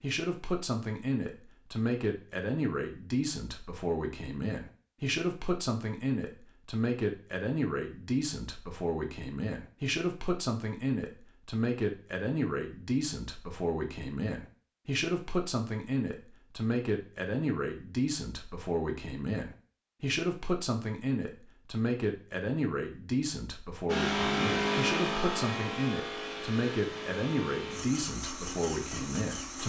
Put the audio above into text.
He should have put something in it to make it, at any rate, decent before we came in. He should have put something in it to make it, at any rate, decent before we came in. He should have put something in it to make it, at any rate, decent before we came in. He should have put something in it to make it, at any rate, decent before we came in. He should have put something in it to make it, at any rate, decent before we came in. He should have put something in it to make it, at any rate, decent before we came in.